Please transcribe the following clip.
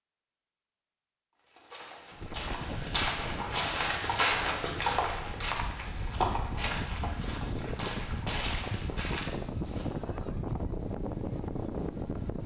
(no speech)